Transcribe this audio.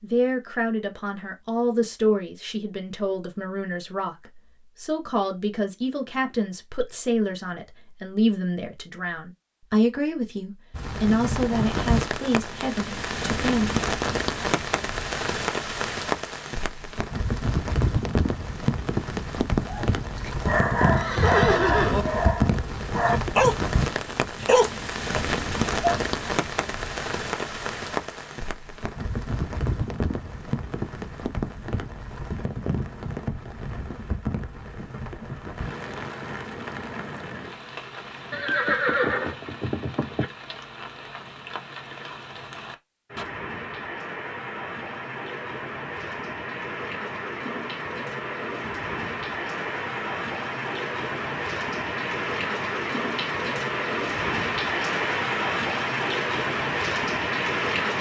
There crowded upon her all the stories she had been told of Marooners' Rock, so called because evil captains put sailors on it and leave them there to drown. I agree with you, and also that it has pleased Heaven to grant it.